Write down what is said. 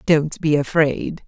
Don't be afraid.